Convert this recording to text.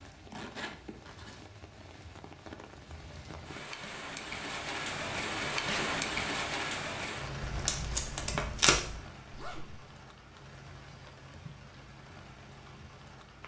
(no speech)